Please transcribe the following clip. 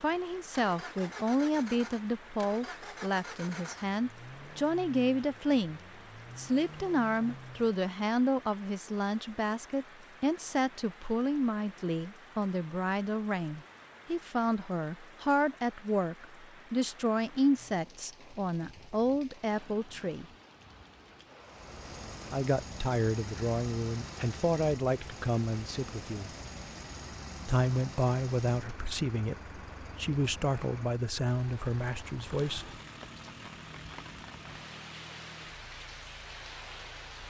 Finding himself with only a bit of the pole left in his hand, Johnny gave it a fling, slipped an arm through the handle of his lunch basket, and set to pulling mightily on the bridle rein. He found her hard at work, destroying insects on an old apple tree. I got tired of the drawing room and thought I'd like to come and sit with you. Time went by without her perceiving it. She was startled by the sound of her master's voice.